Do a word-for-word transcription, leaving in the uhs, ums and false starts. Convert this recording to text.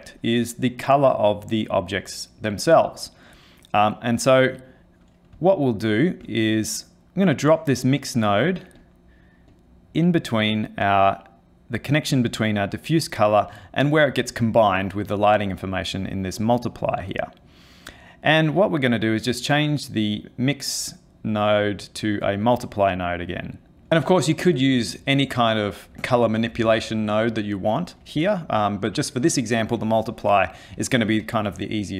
is the color of the objects themselves. Um, and so what we'll do is I'm going to drop this mix node in between our the connection between our diffuse color and where it gets combined with the lighting information in this multiply here. And what we're going to do is just change the mix node to a multiply node again. And of course you could use any kind of color manipulation node that you want here, um, but just for this example, the multiply is going to be kind of the easiest